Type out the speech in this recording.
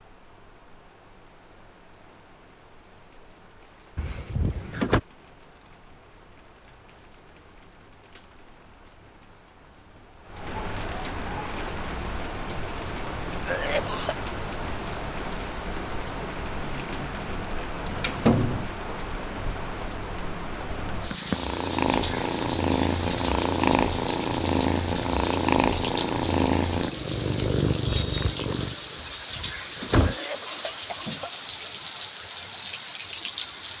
(no speech)